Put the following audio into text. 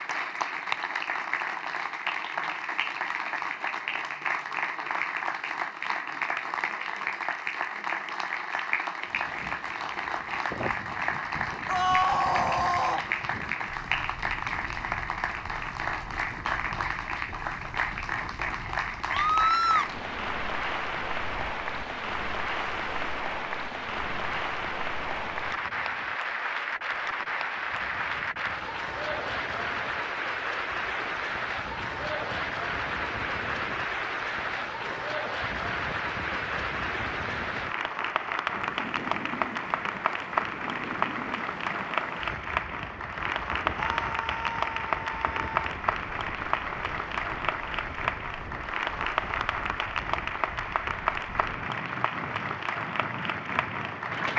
(no speech)